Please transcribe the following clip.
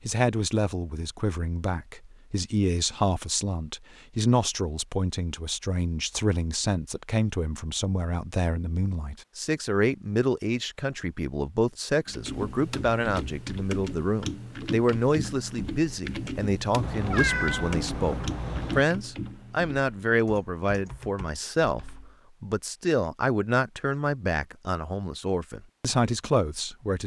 His head was level with his quivering back, his ears half aslant, his nostrils pointing to a strange, thrilling scent that came to him from somewhere out there in the moonlight. 6 or 8 middle-aged country people of both sexes were grouped about an object in the middle of the room. They were noiselessly busy, and they talked in whispers when they spoke. Friends, I'm not very well provided for myself, but still I would not turn my back on a homeless orphan. Inside his clothes, where it